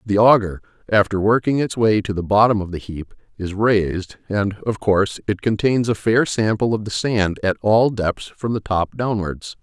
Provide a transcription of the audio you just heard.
The auger, after working its way to the bottom of the heap, is raised, and, of course, it contains a fair sample of the sand at all depths from the top downwards.